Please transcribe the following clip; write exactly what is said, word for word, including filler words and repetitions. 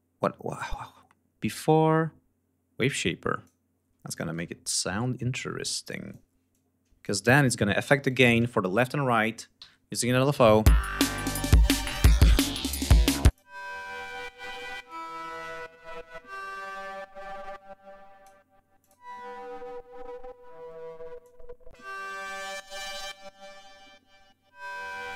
What? Wow. Before Wave Shaper. That's gonna make it sound interesting. Because then it's gonna affect the gain for the left and right using an L F O.